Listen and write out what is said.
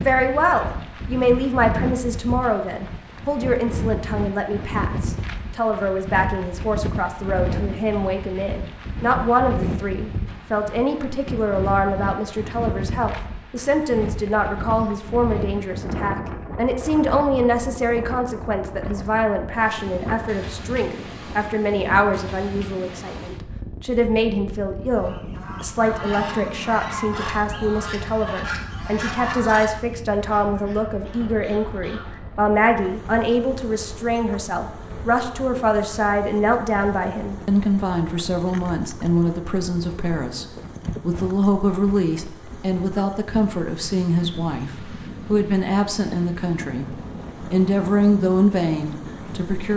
Very well. You may leave my premises tomorrow, then. Hold your insolent tongue and let me pass. Tulliver was backing his horse across the road to let him wake him in. Not one of the three felt any particular alarm about Mr. Tulliver's health. The symptoms did not recall his former dangerous attack, and it seemed only a necessary consequence that his violent passion and effort of strength, after many hours of unusual excitement, should have made him feel ill. A slight electric shock seemed to pass through Mr. Tulliver, and he kept his eyes fixed on Tom with a look of eager inquiry, while Maggie, unable to restrain herself, rushed to her father's side and knelt down by him. Been confined for several months in one of the prisons of Paris, with little hope of release, and without the comfort of seeing his wife, who had been absent in the country, endeavoring, though in vain, to procure